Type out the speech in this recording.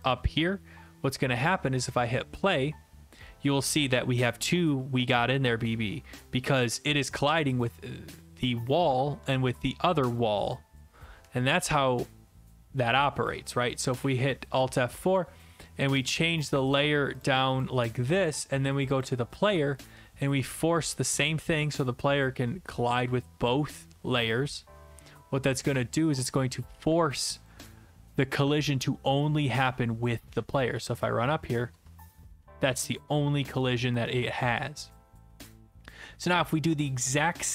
up here, what's going to happen is if I hit play, you will see that we have 2 We Got In There BB, because it is colliding with the wall and with the other wall. And that's how that operates, right? So if we hit Alt F4 and we change the layer down like this, and then we go to the player and we force the same thing so the player can collide with both layers, what that's going to do is it's going to force the collision to only happen with the player. So if I run up here, that's the only collision that it has. So now if we do the exact